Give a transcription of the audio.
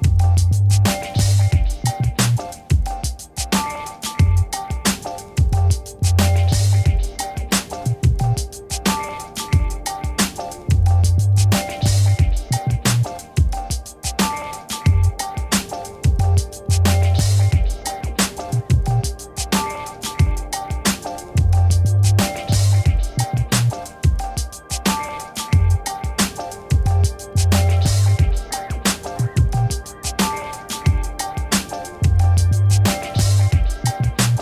(no speech)